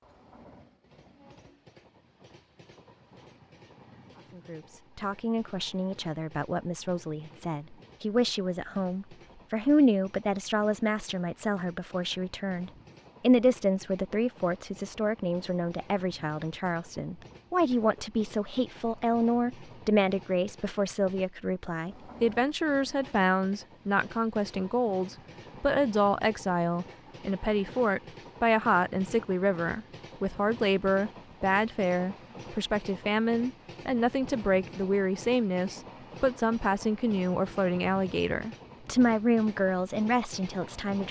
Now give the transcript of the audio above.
In groups, talking and questioning each other about what Miss Rosalie had said. He wished she was at home, for who knew but that Estralla's master might sell her before she returned. In the distance were the 3 forts whose historic names were known to every child in Charleston. "Why do you want to be so hateful, Eleanor?" demanded Grace before Sylvia could reply. The adventurers had found, not conquest and gold, but a dull exile in a petty fort by a hot and sickly river, with hard labor, bad fare, prospective famine, and nothing to break the weary sameness but some passing canoe or floating alligator. "To my room, girls, and rest until it's time to